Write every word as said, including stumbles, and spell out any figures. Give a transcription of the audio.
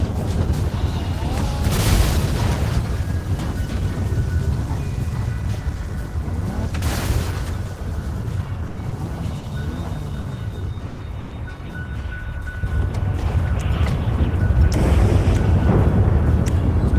(no speech)